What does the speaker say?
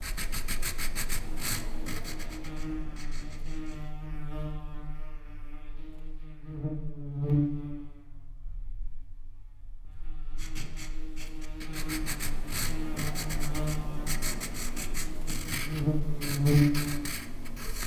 (no speech)